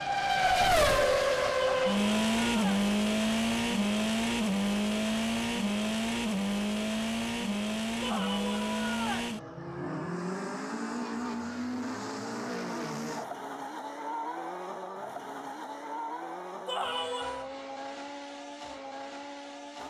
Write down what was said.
(no speech)